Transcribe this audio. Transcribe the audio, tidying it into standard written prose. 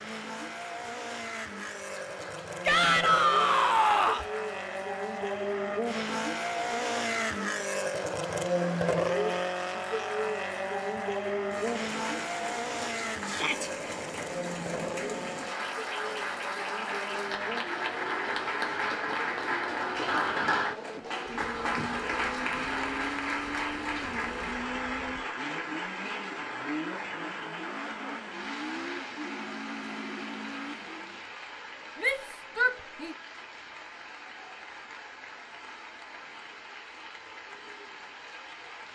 Get off! Shit!